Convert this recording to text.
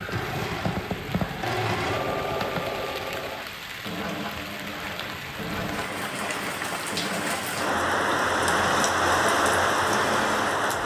(no speech)